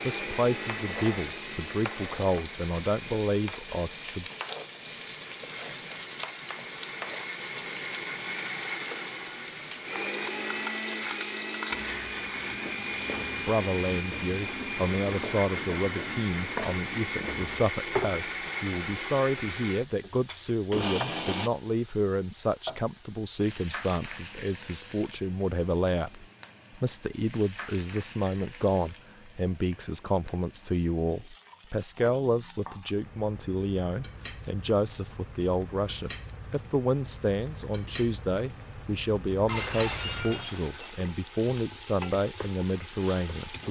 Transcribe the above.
This place is the devil, the dreadful coals, and I don't believe I should. Brother lands you on the other side of the River Thames on the Essex or Suffolk coast. You will be sorry to hear that good Sir William did not leave her in such comfortable circumstances as his fortune would have allowed. Mr. Edwards is this moment gone, and begs his compliments to you all. Pascal lives with the Duke Monteleone, and Joseph with the old Russian. If the wind stands, on Tuesday we shall be on the coast of Portugal, and before next Sunday in the Mediterranean.